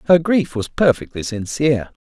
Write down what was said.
Her grief was perfectly sincere.